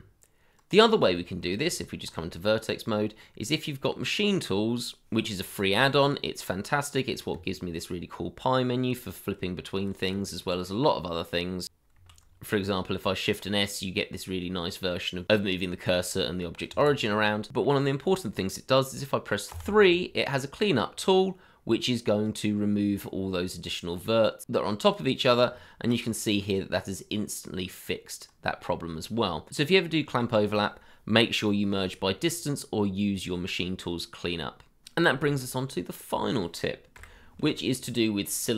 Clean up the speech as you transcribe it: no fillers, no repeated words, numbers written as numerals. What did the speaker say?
The other way we can do this, if we just come into vertex mode, is if you've got Machine Tools, which is a free add-on. It's fantastic. It's what gives me this really cool pie menu for flipping between things, as well as a lot of other things. For example, if I shift an S, you get this really nice version of moving the cursor and the object origin around. But one of the important things it does is if I press 3, it has a cleanup tool, which is going to remove all those additional verts that are on top of each other, and you can see here that has instantly fixed that problem as well. So if you ever do clamp overlap, make sure you merge by distance or use your Machine Tools cleanup. And that brings us on to the final tip, which is to do with cylinder